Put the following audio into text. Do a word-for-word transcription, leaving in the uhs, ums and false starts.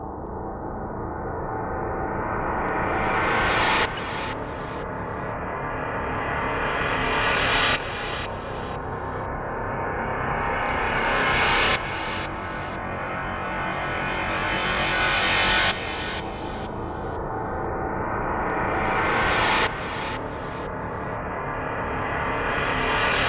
(no speech)